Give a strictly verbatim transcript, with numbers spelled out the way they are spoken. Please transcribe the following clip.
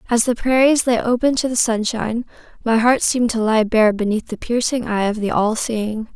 As the prairies lay open to the sunshine, my heart seemed to lie bare beneath the piercing eye of the all-seeing.